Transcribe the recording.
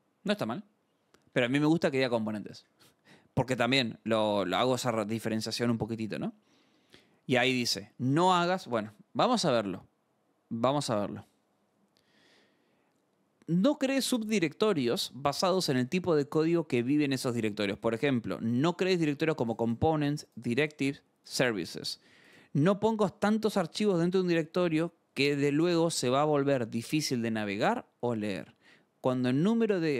No está mal. Pero a mí me gusta que diga componentes. Porque también lo hago esa diferenciación un poquitito, ¿no? Y ahí dice, no hagas... Bueno, vamos a verlo. Vamos a verlo. No crees subdirectorios basados en el tipo de código que viven esos directorios. Por ejemplo, no crees directorios como components, directives, services. No pongas tantos archivos dentro de un directorio que de luego se va a volver difícil de navegar o leer. Cuando el número de